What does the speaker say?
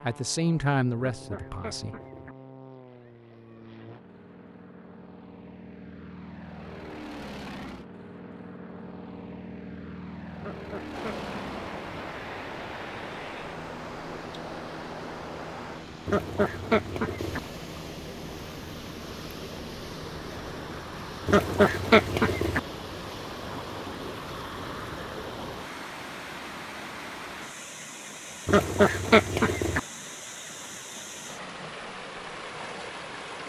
At the same time, the rest of the posse.